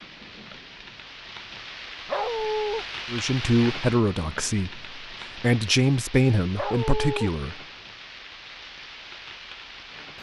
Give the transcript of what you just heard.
To heterodoxy, and James Bainham in particular.